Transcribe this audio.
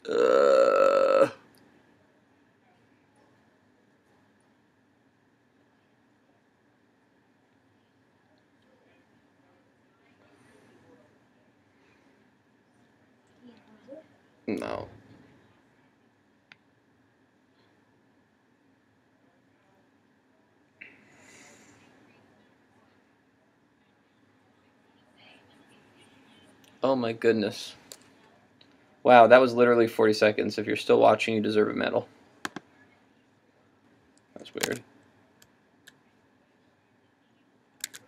No. Oh my goodness. Wow, that was literally 40 seconds. If you're still watching, you deserve a medal. That's weird.